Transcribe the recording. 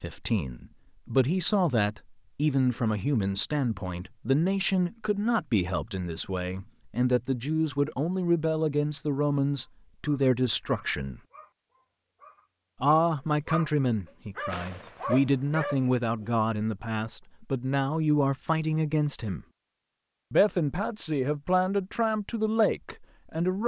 15. But he saw that, even from a human standpoint, the nation could not be helped in this way, and that the Jews would only rebel against the Romans to their destruction. "Ah, my countrymen," he cried, "we did nothing without God in the past, but now you are fighting against him. Beth and Patsy have planned a tramp to the lake and a